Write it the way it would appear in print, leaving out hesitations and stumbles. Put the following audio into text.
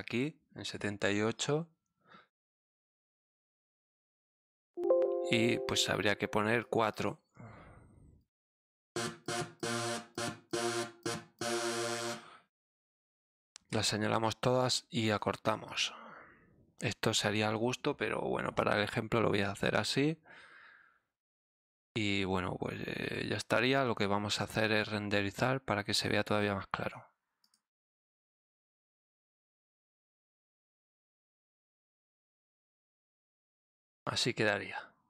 aquí en 78 y pues habría que poner 4. Las señalamos todas y acortamos. Esto sería al gusto, pero bueno, para el ejemplo lo voy a hacer así. Y bueno, pues ya estaría. Lo que vamos a hacer es renderizar para que se vea todavía más claro. Así quedaría.